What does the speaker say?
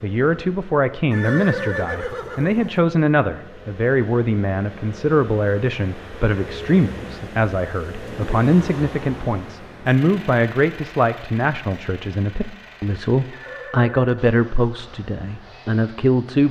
A year or two before I came, their minister died, and they had chosen another, a very worthy man of considerable erudition, but of extreme views, as I heard, upon insignificant points, and moved by a great dislike to national churches and Little, I got a better post today, and have killed 2